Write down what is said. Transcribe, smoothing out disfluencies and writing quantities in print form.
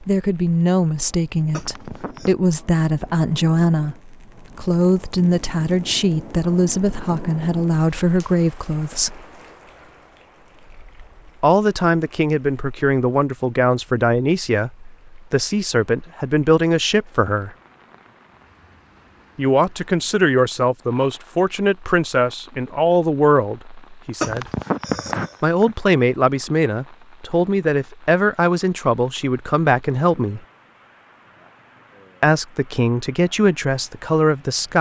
There could be no mistaking it. It was that of Aunt Joanna, clothed in the tattered sheet that Elizabeth Hockin had allowed for her grave clothes. All the time the king had been procuring the wonderful gowns for Dionysia, the sea serpent had been building a ship for her. "You ought to consider yourself the most fortunate princess in all the world," he said. "My old playmate Labismena told me that if ever I was in trouble she would come back and help me. Ask the king to get you a dress the color of the sky